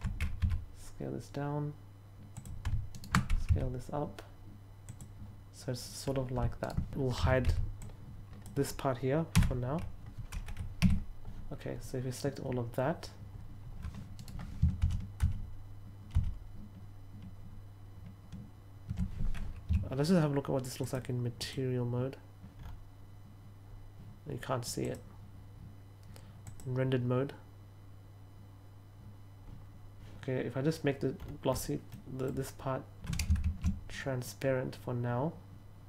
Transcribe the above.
Scale this down, scale this up, so it's sort of like that. We'll hide this part here for now. Okay, so if we select all of that, let's just have a look at what this looks like in material mode. You can't see it. In rendered mode. Okay, if I just make the glossy, this part transparent for now,